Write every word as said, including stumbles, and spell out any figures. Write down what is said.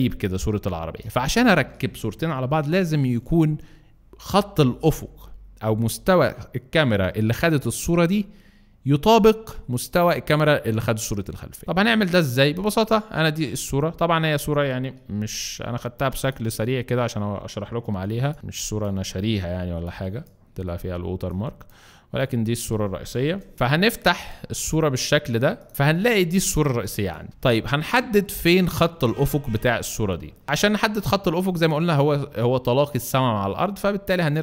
كده صورة العربية. فعشان اركب صورتين على بعض لازم يكون خط الافق او مستوى الكاميرا اللي خدت الصورة دي يطابق مستوى الكاميرا اللي خدت صورة الخلفية. طب هنعمل ده ازاي؟ ببساطة انا دي الصورة، طبعا هي صورة يعني مش انا خدتها بشكل سريع كده عشان اشرح لكم عليها، مش صورة انا شاريها يعني ولا حاجة طلع فيها الووتر مارك، ولكن دي الصورة الرئيسية. فهنفتح الصورة بالشكل ده فهنلاقي دي الصورة الرئيسية عندي. طيب هنحدد فين خط الافق بتاع الصورة دي. عشان نحدد خط الافق زي ما قلنا هو هو تلاقي السماء مع الارض، فبالتالي هنرجع